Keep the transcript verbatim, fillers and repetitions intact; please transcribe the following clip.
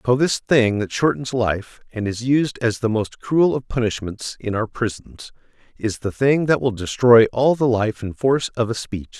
Po, this thing that shortens life and is used as the most cruel of punishments in our prisons, is the thing that will destroy all the life and force of a speech.